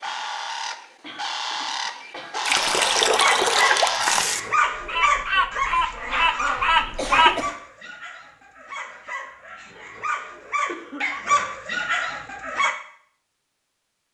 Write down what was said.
(no speech)